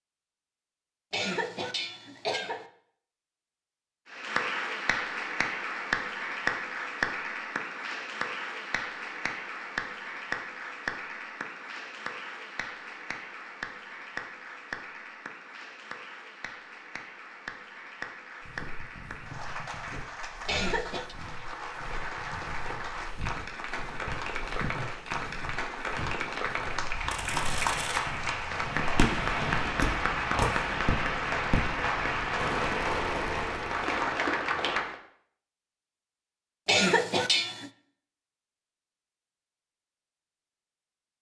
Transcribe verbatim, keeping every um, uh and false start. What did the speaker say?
(no speech)